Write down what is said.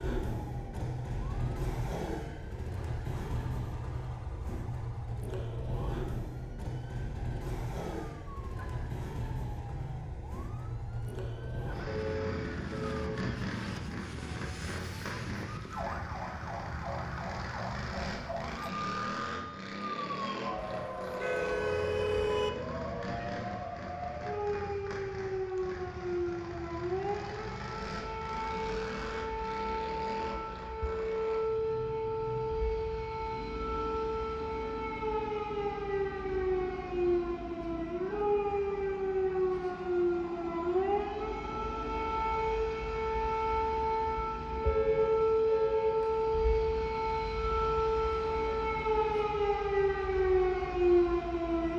(no speech)